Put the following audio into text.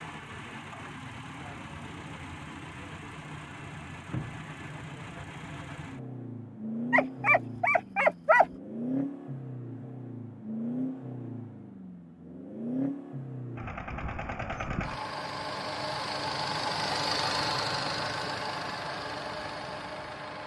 (no speech)